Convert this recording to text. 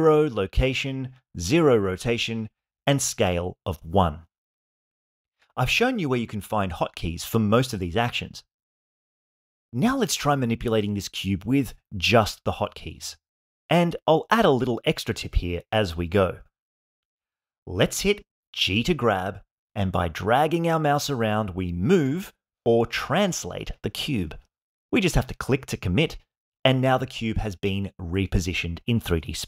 location, 0 rotation, and scale of 1. I've shown you where you can find hotkeys for most of these actions. Now let's try manipulating this cube with just the hotkeys. And I'll add a little extra tip here as we go. Let's hit G to grab, and by dragging our mouse around, we move or translate the cube. We just have to click to commit, and now the cube has been repositioned in 3D space.